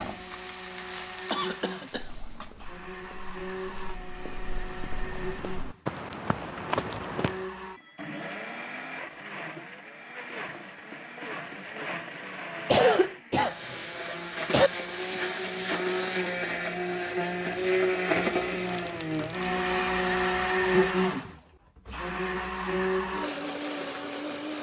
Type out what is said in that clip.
(no speech)